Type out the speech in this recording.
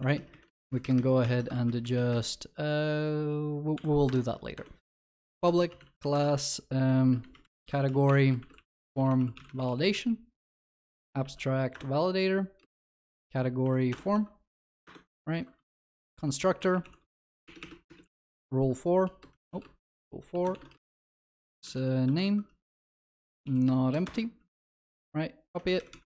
right? We can go ahead and just, we'll do that later. Public class category form validation, abstract validator, category form, right? Constructor, role 4, role 4, it's name, not empty, right? Copy it,